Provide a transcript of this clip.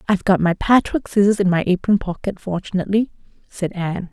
"I've got my patchwork scissors in my apron pocket, fortunately," said Anne.